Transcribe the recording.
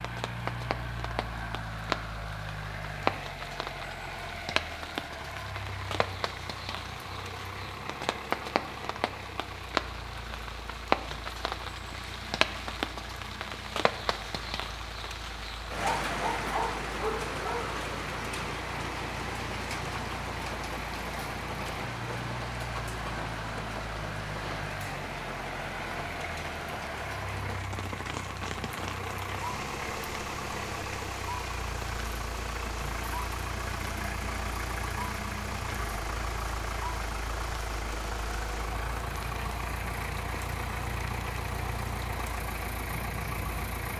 (no speech)